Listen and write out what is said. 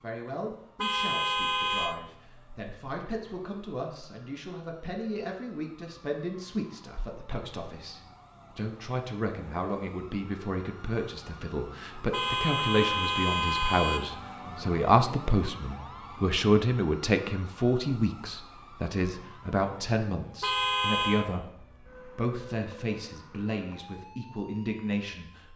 Very well, we shall sweep the drive. Then 5 pence will come to us, and you shall have a penny every week to spend in sweet stuff at the post office. Joe tried to reckon how long it would be before he could purchase the fiddle, but the calculation was beyond his powers, so he asked the postman, who assured him it would take him 40 weeks, that is, about 10 months, and at the other. Both their faces blazed with equal indignation,